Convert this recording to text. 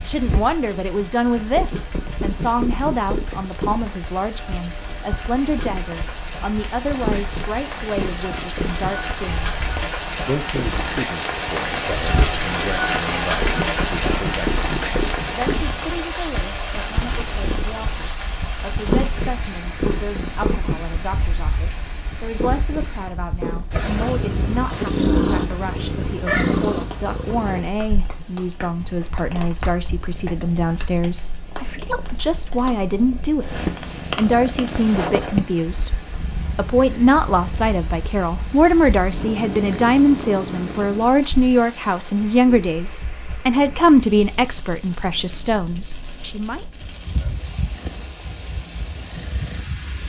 Shouldn't wonder that it was done with this. And Thong held out on the palm of his large hand a slender dagger, on the otherwise bright blade of which was some dark stain. Then she spitted with a lace that one of the plates of the office. Of the red specimen preserved in alcohol in a doctor's office, there was less of a crowd about now, and Mulligan did not have to crack a rush as he opened the portal. Doc Warren, eh? mused Thong to his partner as Darcy preceded them downstairs. I forget just why I didn't do it. And Darcy seemed a bit confused. A point not lost sight of by Carol. Mortimer Darcy had been a diamond salesman for a large New York house in his younger days, and had come to be an expert in precious stones. She might